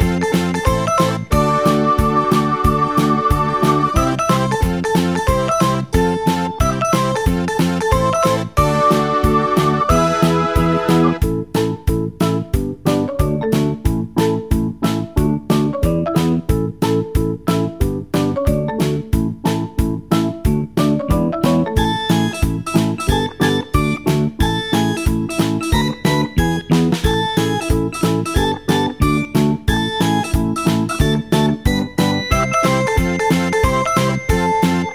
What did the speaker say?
(no speech)